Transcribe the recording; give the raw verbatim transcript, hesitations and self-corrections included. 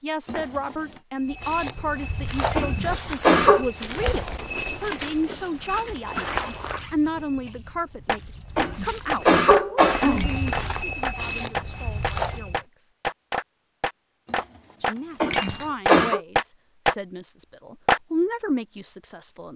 Yes, said Robert, and the odd part is that you feel just as if it was real. Her being so jolly, I mean. And not only the carpet making. Come out. Creeping about into the stalls like earwigs. Gymnastics trying ways, said Missus Biddle, will never make you successful in